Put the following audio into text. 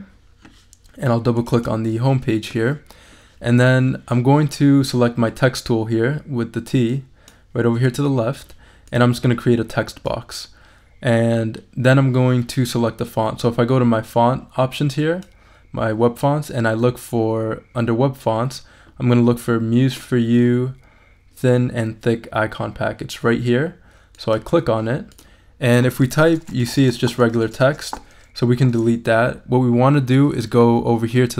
and I'll double click on the home page here. And then I'm going to select my text tool here with the T right over here to the left, and I'm just going to create a text box. And then I'm going to select the font. So if I go to my font options here, my web fonts, and I look for, under web fonts, I'm going to look for Muse for You thin and thick icon package right here. So I click on it, and if we type, you see it's just regular text, so we can delete that. What we want to do is go over here to